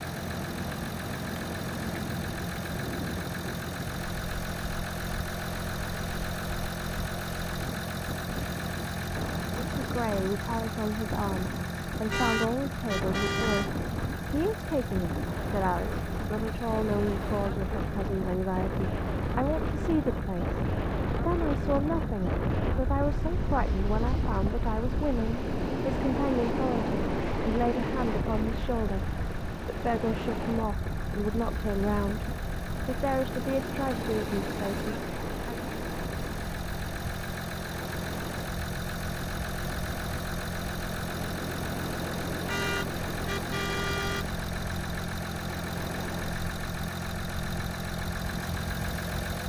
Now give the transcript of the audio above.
Mr. Gray retired from his arm and found all his tables before. "He is taking it," said Alice. The patrol knowing the cause of her cousin's anxiety. "I went to see the place. Then I saw nothing, but I was so frightened when I found that I was winning." His companion followed him and laid a hand upon his shoulder, but Begor shook him off and would not turn round. "If there is to be a tragedy at these places,